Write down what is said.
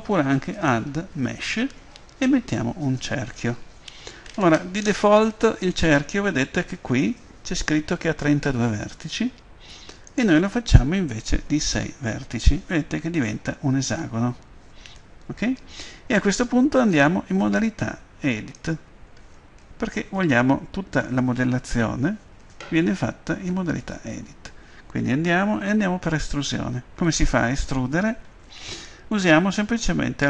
oppure anche add mesh e mettiamo un cerchio. Ora, di default il cerchio, vedete che qui c'è scritto che ha 32 vertici e noi lo facciamo invece di 6 vertici, vedete che diventa un esagono. Ok? E a questo punto andiamo in modalità edit, perché vogliamo tutta la modellazione viene fatta in modalità edit. Quindi andiamo per estrusione. Come si fa a estrudere? Usiamo semplicemente